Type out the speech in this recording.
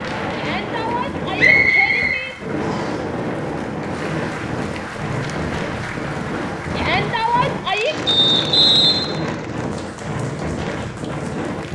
Anton, are you kidding me? Anton, are you...